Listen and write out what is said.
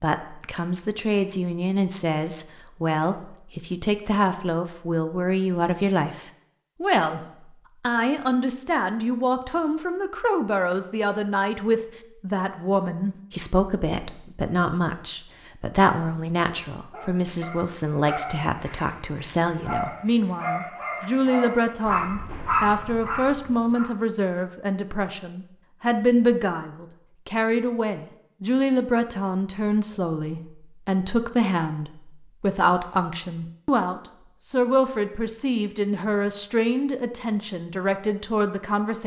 But comes the trades union and says, well, if you take the half-loaf, we'll worry you out of your life. Well, I understand you walked home from the Crowboroughs the other night with that woman. He spoke a bit, but not much. But that were only natural, for Mrs. Wilson likes to have the talk to hersel, you know. Meanwhile, Julie Le Breton, after a first moment of reserve and depression, had been beguiled, carried away. Julie Le Breton turned slowly, and took the hand, without unction. Throughout, Sir Wilfrid perceived in her a strained attention directed toward the conversation